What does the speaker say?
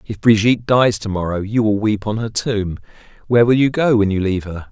If Brigitte dies tomorrow, you will weep on her tomb. Where will you go when you leave her?